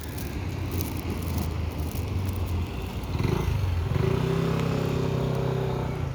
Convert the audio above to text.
(no speech)